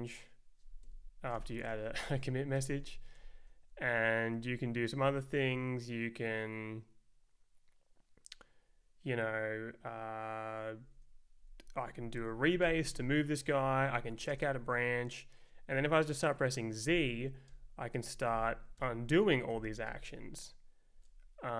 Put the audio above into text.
after you add a commit message. And you can do some other things. You can, I can do a rebase to move this guy. I can check out a branch. And then if I was to start pressing Z, I can start undoing all these actions.